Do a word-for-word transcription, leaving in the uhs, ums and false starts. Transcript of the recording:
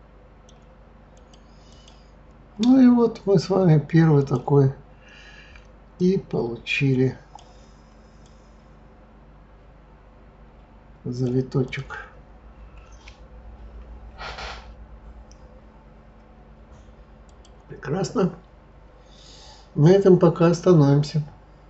Ну и вот мы с вами первый такой и получили завиточек. Прекрасно. На этом пока остановимся.